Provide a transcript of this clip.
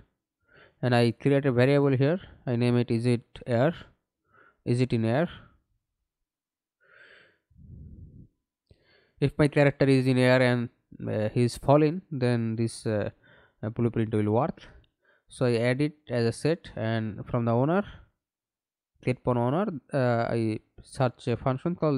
and I create a variable here. I name it is it in air. If my character is in air and he is falling, then this blueprint will work. So I add it as a set, and from the owner, get upon owner, I search a function called